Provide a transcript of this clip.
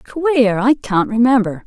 Where? I can't remember.